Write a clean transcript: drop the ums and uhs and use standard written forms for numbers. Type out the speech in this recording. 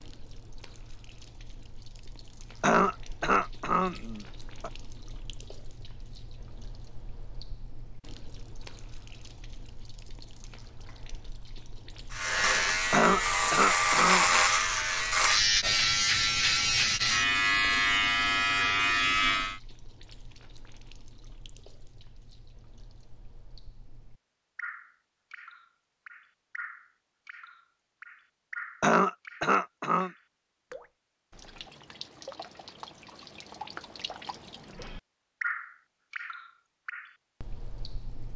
(no speech)